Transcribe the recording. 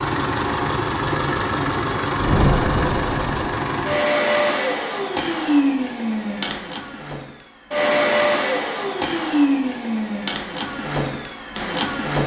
(no speech)